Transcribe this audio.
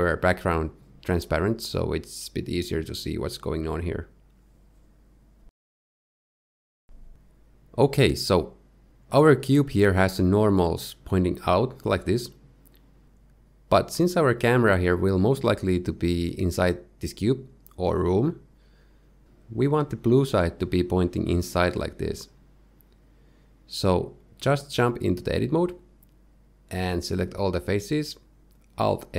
our background transparent, so it's a bit easier to see what's going on here. Okay, so our cube here has the normals pointing out like this. But since our camera here will most likely to be inside this cube or room, we want the blue side to be pointing inside like this. So just jump into the edit mode and select all the faces, Alt